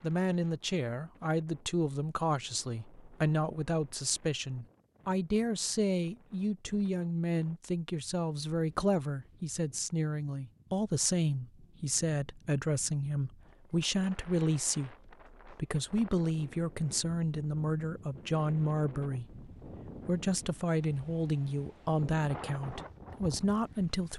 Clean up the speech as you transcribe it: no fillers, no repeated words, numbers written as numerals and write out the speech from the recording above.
The man in the chair eyed the two of them cautiously, and not without suspicion. "I dare say you two young men think yourselves very clever," he said sneeringly. "All the same," he said, addressing him, "we shan't release you, because we believe you're concerned in the murder of John Marbury. We're justified in holding you on that account. It was not until